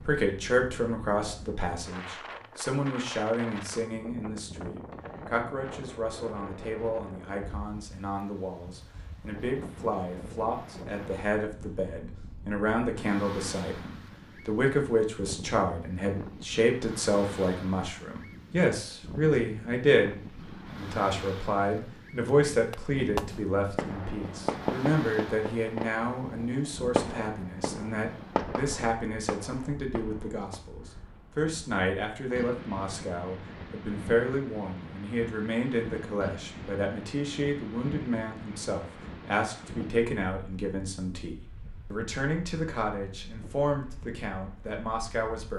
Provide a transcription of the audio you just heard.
Cricket chirped from across the passage. Someone was shouting and singing in the street. Cockroaches rustled on the table, on the icons, and on the walls, and a big fly flopped at the head of the bed and around the candle beside him, the wick of which was charred and had shaped itself like a mushroom. "Yes, really, I did," Natasha replied, in a voice that pleaded to be left in peace. He remembered that he had now a new source of happiness, and that this happiness had something to do with the Gospels. First night after they left Moscow had been fairly warm, and he had remained in the caleche, but at Matishi the wounded man himself asked to be taken out and given some tea. Returning to the cottage, informed the Count that Moscow was burning.